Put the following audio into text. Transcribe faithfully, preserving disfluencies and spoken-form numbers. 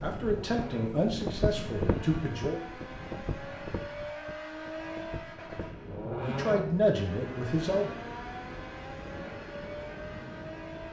After attempting unsuccessfully to cajole he tried nudging it with his elbow.